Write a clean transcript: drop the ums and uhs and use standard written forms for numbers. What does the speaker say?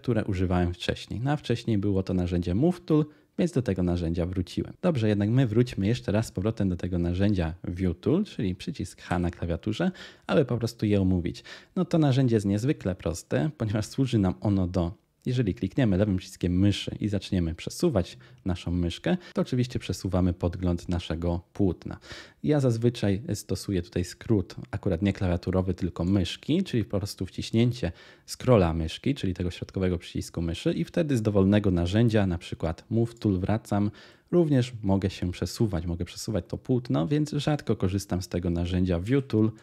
które używałem wcześniej. No a wcześniej było to narzędzie MoveTool, więc do tego narzędzia wróciłem. Dobrze, jednak my wróćmy jeszcze raz z powrotem do tego narzędzia ViewTool, czyli przycisk H na klawiaturze, aby po prostu je omówić. No to narzędzie jest niezwykle proste, ponieważ służy nam ono do, jeżeli klikniemy lewym przyciskiem myszy i zaczniemy przesuwać naszą myszkę, to oczywiście przesuwamy podgląd naszego płótna. Ja zazwyczaj stosuję tutaj skrót, akurat nie klawiaturowy, tylko myszki, czyli po prostu wciśnięcie scrolla myszki, czyli tego środkowego przycisku myszy i wtedy z dowolnego narzędzia, na przykład MoveTool, wracam, również mogę się przesuwać, mogę przesuwać to płótno, więc rzadko korzystam z tego narzędzia ViewTool,